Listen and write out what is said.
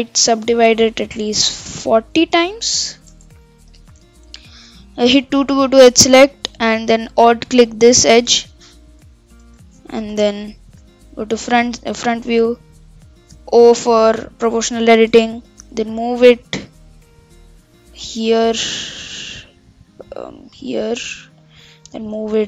subdivide it at least 40 times. Hit 2 to go to edge select, and then alt click this edge, and then go to front view, O for proportional editing, then move it here, then move it